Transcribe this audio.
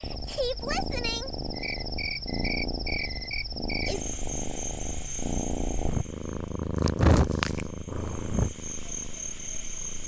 Keep listening.